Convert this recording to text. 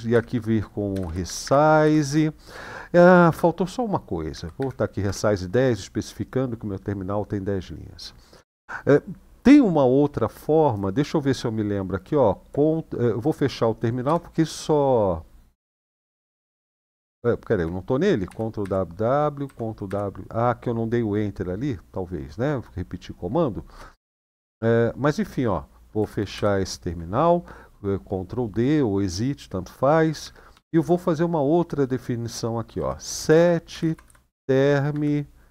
E aqui vir com o resize. Faltou só uma coisa. Vou botar aqui resize 10, especificando que o meu terminal tem 10 linhas. Tem uma outra forma, deixa eu ver se eu me lembro aqui, ó. Eu vou fechar o terminal porque só... Peraí, eu não estou nele? Ctrl W, Ctrl W... que eu não dei o Enter ali, talvez, né? Vou repetir o comando. Mas enfim, ó, vou fechar esse terminal, Ctrl D ou Exit, tanto faz. E eu vou fazer uma outra definição aqui, ó. Set term